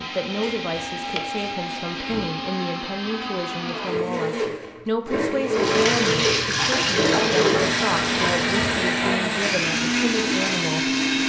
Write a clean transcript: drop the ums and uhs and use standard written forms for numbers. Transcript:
that no devices could save him from pain in the impending collision with Momoa. No persuasive remedy could certainly against the thought that at least he was being driven like a timid animal